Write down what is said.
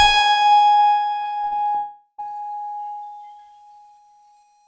(no speech)